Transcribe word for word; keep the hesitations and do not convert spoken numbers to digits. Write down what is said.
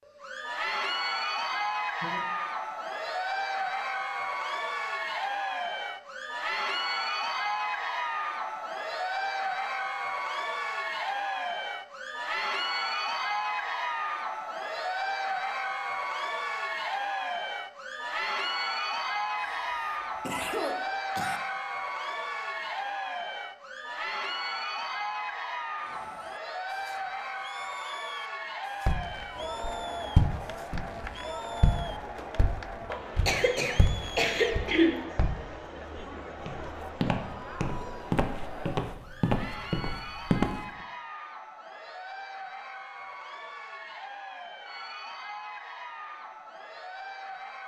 (no speech)